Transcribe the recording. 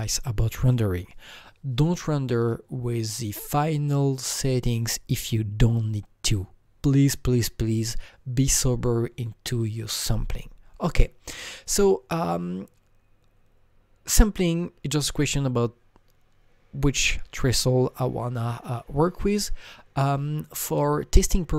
about rendering. Don't render with the final settings if you don't need to. Please, please, please be sober into your sampling. Okay, so sampling is just a question about which threshold I wanna work with. For testing purposes,